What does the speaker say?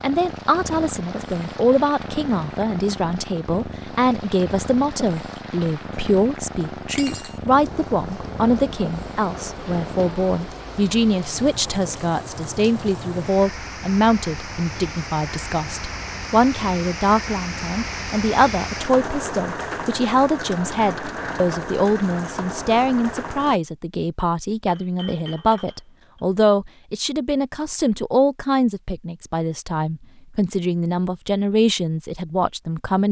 And then Aunt Alison explained all about King Arthur and his round table and gave us the motto, live pure, speak true, right the wrong, honour the king, else wherefore born. Eugenia switched her skirts disdainfully through the hall and mounted in dignified disgust. One carried a dark lantern and the other a toy pistol, which he held at Jim's head. Those of the old mill seemed staring in surprise at the gay party gathering on the hill above it, although it should have been accustomed to all kinds of picnics by this time, considering the number of generations it had watched them come and